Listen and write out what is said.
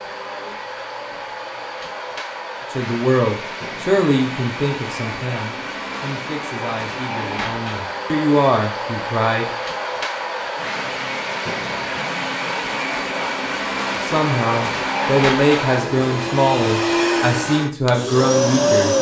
to the world. Surely you can think of some plan. And he fixed his eyes eagerly on me. Here you are, he cried. Somehow, though the lake has grown smaller, I seem to have grown weaker.